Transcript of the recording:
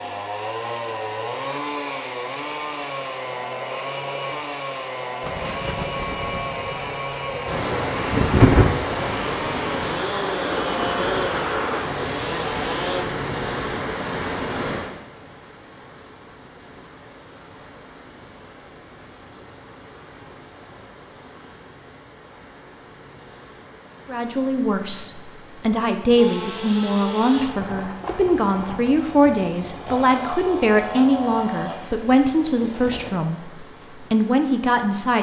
Gradually worse, and I daily became more alarmed for her. I'd been gone 3 or 4 days. The lad couldn't bear it any longer, but went into the first room, and when he got inside